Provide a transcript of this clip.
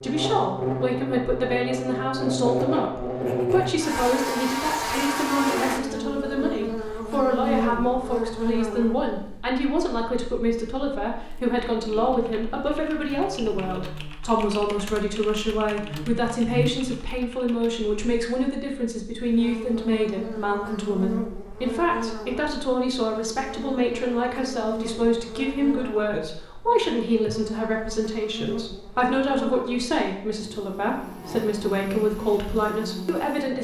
To be sure, Wakem had put the Baileys in the house and sold them up, but she supposed that he did that to please the man that left Mr. Tulliver the money, for a lawyer had more folks to please than one, and he wasn't likely to put Mr. Tulliver, who had gone to law with him, above everybody else in the world. Tom was almost ready to rush away, with that impatience of painful emotion which makes one of the differences between youth and maiden, man and woman. In fact, if that attorney saw a respectable matron like herself disposed to give him good words, why shouldn't he listen to her representations? I've no doubt of what you say, Mrs. Tulliver, said Mr. Wakem with cold politeness. You evidently